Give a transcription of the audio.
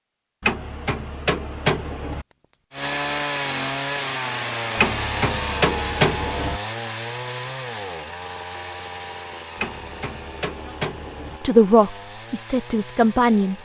To the rock, he said to his companion,